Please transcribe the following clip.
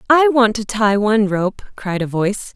"I want to tie one rope," cried a voice.